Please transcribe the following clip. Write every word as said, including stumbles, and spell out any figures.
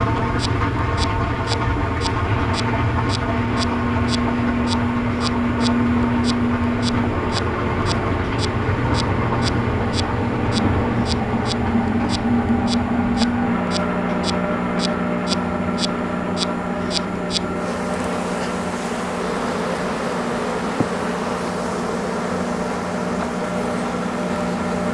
(no speech)